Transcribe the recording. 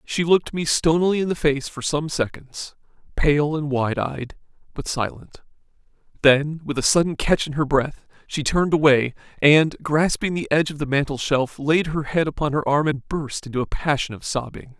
She looked me stonily in the face for some seconds, pale and wide-eyed, but silent. Then, with a sudden catch in her breath, she turned away and, grasping the edge of the mantel shelf, laid her head upon her arm and burst into a passion of sobbing.